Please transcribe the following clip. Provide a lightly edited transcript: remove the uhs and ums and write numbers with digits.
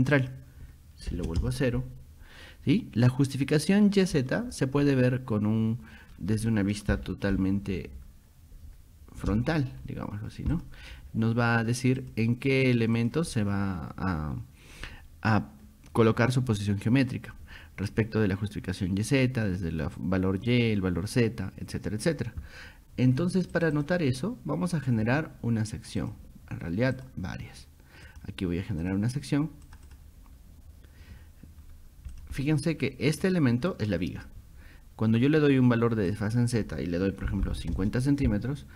central. Si lo vuelvo a 0, ¿sí? La justificación YZ se puede ver desde una vista totalmente frontal, digámoslo así, ¿no? Nos va a decir en qué elementos se va a colocar su posición geométrica respecto de la justificación YZ, desde el valor Y, el valor Z, etcétera, etcétera. Entonces, para anotar eso, vamos a generar una sección, en realidad varias. Aquí voy a generar una sección. Fíjense que este elemento es la viga. Cuando yo le doy un valor de desfase en Z y le doy, por ejemplo, 50 centímetros,